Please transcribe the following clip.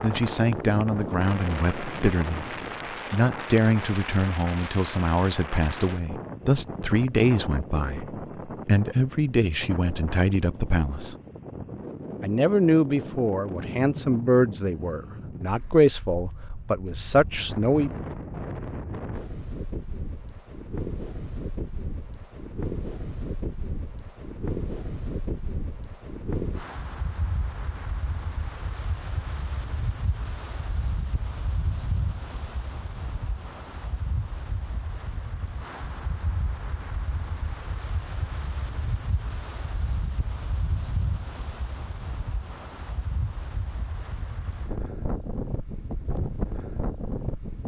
Then she sank down on the ground and wept bitterly, not daring to return home until some hours had passed away. Thus 3 days went by, and every day she went and tidied up the palace. I never knew before what handsome birds they were, not graceful, but with such snowy